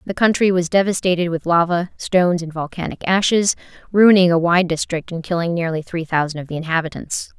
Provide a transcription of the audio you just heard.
The country was devastated with lava, stones, and volcanic ashes, ruining a wide district and killing nearly 3,000 of the inhabitants.